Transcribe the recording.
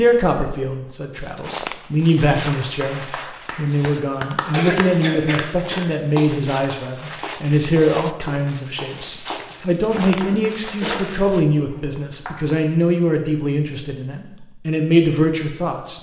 "Dear Copperfield," said Traddles, leaning back in his chair when they were gone, and looking at me with an affection that made his eyes red, and his hair all kinds of shapes. "I don't make any excuse for troubling you with business, because I know you are deeply interested in it, and it may divert your thoughts.